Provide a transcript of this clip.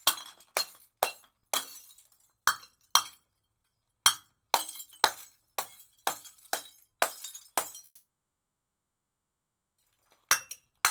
(no speech)